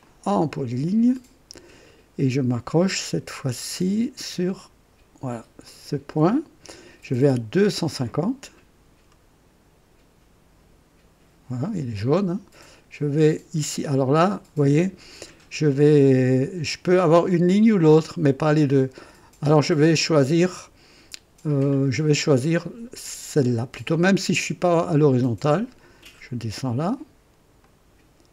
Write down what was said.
en polyligne et je m'accroche cette fois-ci sur voilà, ce point. Je vais à 250. Voilà, il est jaune. Hein. Je vais ici. Alors là, vous voyez, je peux avoir une ligne ou l'autre, mais pas les deux. Alors je vais choisir celle-là plutôt, même si je ne suis pas à l'horizontale. Je descends là.